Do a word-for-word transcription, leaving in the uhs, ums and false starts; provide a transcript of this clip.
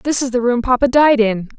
This is the room Papa died in.